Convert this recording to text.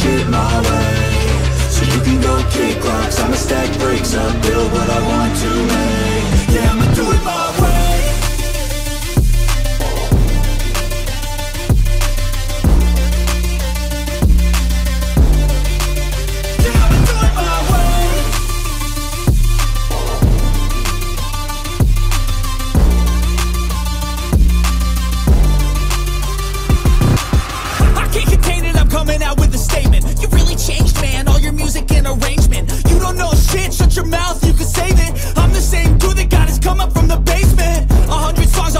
get my way. So you can go kick rocks, I'ma stack bricks up, build what I want to make. Yeah, I'ma do it my way. Shut your mouth, you can save it. I'm the same dude that got his come up from the basement. 100 songs